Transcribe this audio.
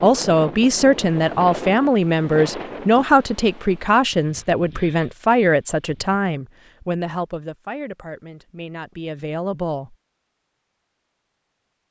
Also, be certain that all family members know how to take precautions that would prevent fire at such a time, when the help of the fire department may not be available.